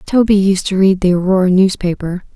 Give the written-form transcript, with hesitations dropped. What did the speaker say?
Toby used to read the Aurora newspaper.